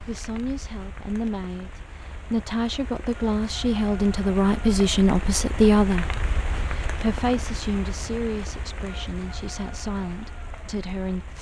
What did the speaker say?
With Sonia's help and the maids, Natasha got the glass she held into the right position opposite the other. Her face assumed a serious expression and she sat silent, her